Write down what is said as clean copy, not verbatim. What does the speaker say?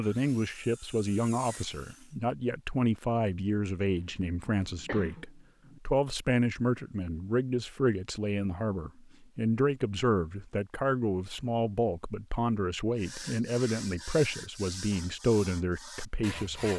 One of the English ships was a young officer, not yet 25 years of age, named Francis Drake. 12 Spanish merchantmen rigged as frigates lay in the harbor, and Drake observed that cargo of small bulk but ponderous weight, and evidently precious, was being stowed in their capacious hold.